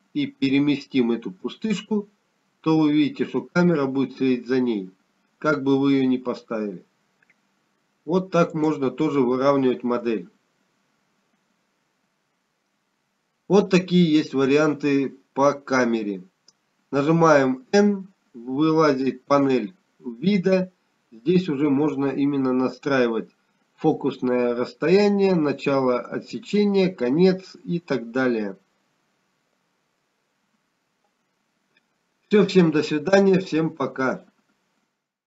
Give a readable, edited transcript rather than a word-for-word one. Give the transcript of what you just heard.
и переместим эту пустышку, то вы видите, что камера будет следить за ней, как бы вы ее ни поставили. Вот так можно тоже выравнивать модель. Вот такие есть варианты по камере. Нажимаем N, вылазит панель вида. Здесь уже можно именно настраивать фокусное расстояние, начало отсечения, конец и так далее. Все, всем до свидания, всем пока.